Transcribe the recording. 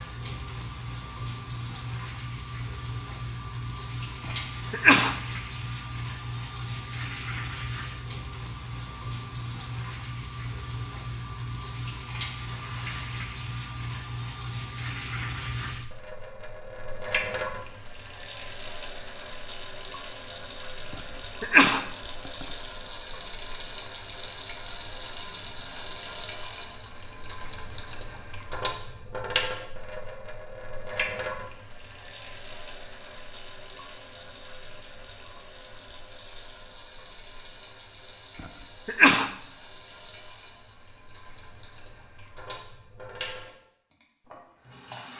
(no speech)